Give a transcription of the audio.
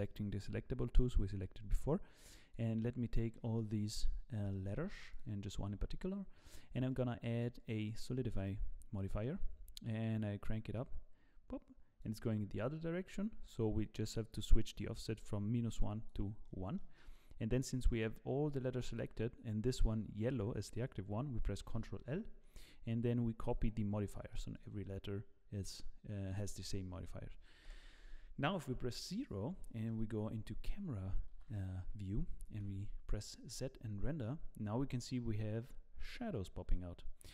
selecting the selectable tools we selected before. And let me take all these letters and just one in particular, and I'm gonna add a solidify modifier, and I crank it up, pop, and it's going in the other direction. So we just have to switch the offset from -1 to 1. And then since we have all the letters selected and this one yellow as the active one, we press Ctrl L, and then we copy the modifiers. So every letter is has the same modifier. Now if we press 0 and we go into camera view and we press Z and render, now we can see we have shadows popping out.